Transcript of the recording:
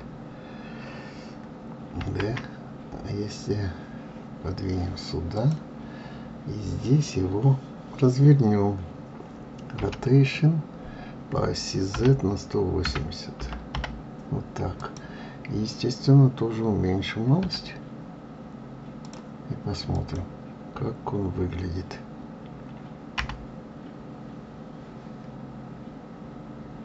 Да? А если подвинем сюда и здесь его развернем. Rotation по оси Z на 180. Вот так. И, естественно, тоже уменьшим малость. И посмотрим, как он выглядит.